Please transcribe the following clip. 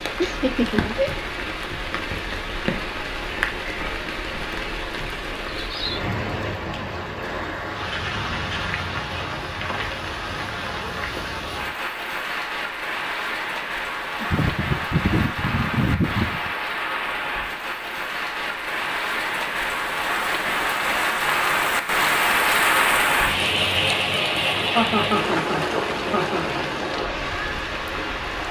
(no speech)